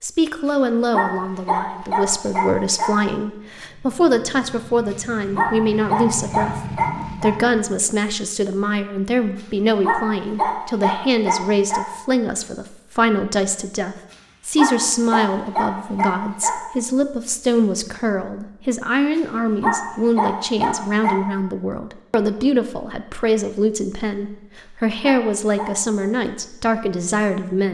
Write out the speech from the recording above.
Speak low and low along the line, the whispered word is flying. Before the touch, before the time, we may not lose a breath. Their guns must smash us to the mire, and there be no replying, till the hand is raised to fling us for the final dice to death. Caesar smiled above the gods. His lip of stone was curled. His iron armies wound like chains round and round the world. For the beautiful had praise of lute and pen. Her hair was like a summer night, dark and desired of men.